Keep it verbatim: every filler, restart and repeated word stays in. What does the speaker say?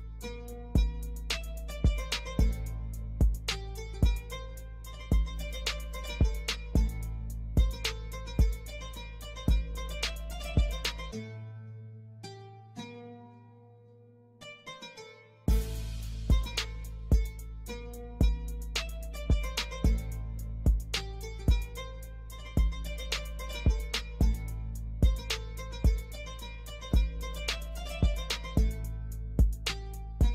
(no speech)